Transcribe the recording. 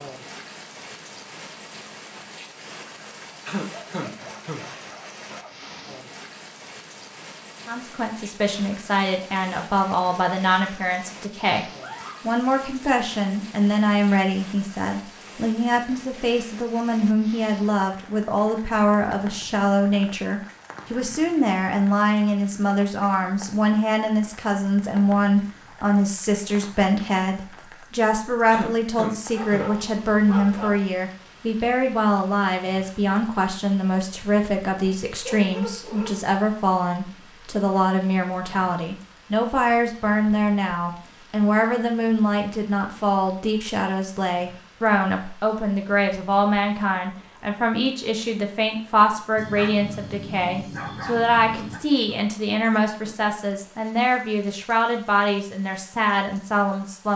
Consequence suspicion excited, and, above all, by the non-appearance of decay. "One more confession, and then I am ready," he said, looking up into the face of the woman whom he had loved with all the power of a shallow nature. He was soon there, and lying in his mother's arms, one hand in his cousin's and one on his sister's bent head. Jasper rapidly told the secret which had burdened him for a year. To be buried while alive is, beyond question, the most terrific of these extremes which has ever fallen to the lot of mere mortality. No fires burned there now, and wherever the moonlight did not fall, deep shadows lay thrown open the graves of all mankind, and from each issued the faint phosphoric radiance of decay, so that I could see into the innermost recesses, and there view the shrouded bodies in their sad and solemn slumber.